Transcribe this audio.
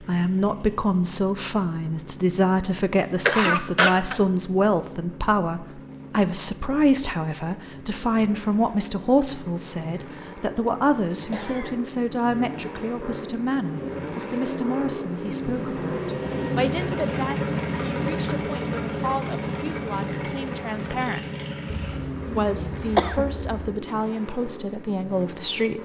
I am not become so fine as to desire to forget the source of my son's wealth and power. I was surprised, however, to find from what Mr. Horsfall said that there were others who thought in so diametrically opposite a manner as the Mr. Morrison he spoke about. By dint of advancing, he reached a point where the fog of the fusillade became transparent. It was the first of the battalion posted at the angle of the street.